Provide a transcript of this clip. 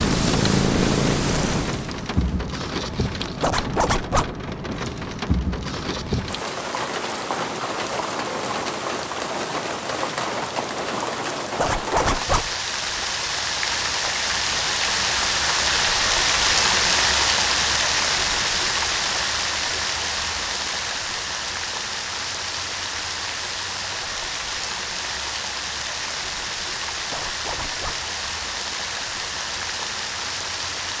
(no speech)